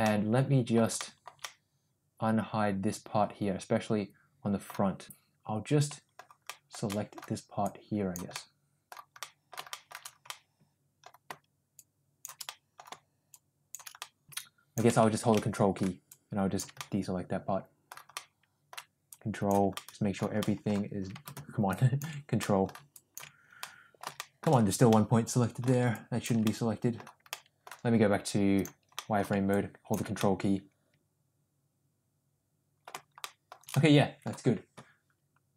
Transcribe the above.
And let me just unhide this part here, especially on the front. I'll just select this part here, I guess. I guess I'll just hold the Control key and I'll just deselect that part. Control, just make sure everything is, come on, Control. Come on, there's still 1 point selected there. That shouldn't be selected. Let me go back to wireframe mode, hold the Control key. Okay, yeah, that's good.